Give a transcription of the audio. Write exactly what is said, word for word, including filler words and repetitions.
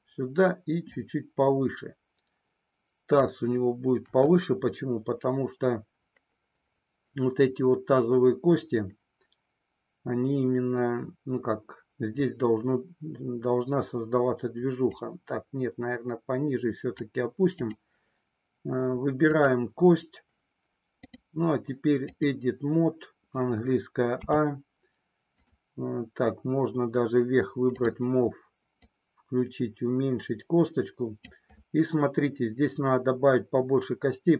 сюда и чуть-чуть повыше. Таз у него будет повыше. Почему? Потому что вот эти вот тазовые кости, они именно, ну как, здесь должно, должна создаваться движуха. Так, нет, наверное, пониже все-таки опустим. Выбираем кость. Ну а теперь Edit Mode, английская А. Так, можно даже вверх выбрать Move, включить, уменьшить косточку. И смотрите, здесь надо добавить побольше костей.